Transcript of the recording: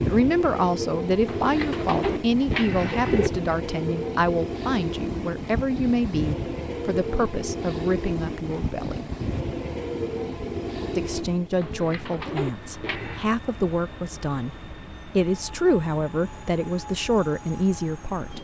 Remember also that if by your fault any evil happens to D'Artagnan, I will find you wherever you may be, for the purpose of ripping up your belly." They exchanged a joyful glance. Half of the work was done. It is true, however, that it was the shorter and easier part.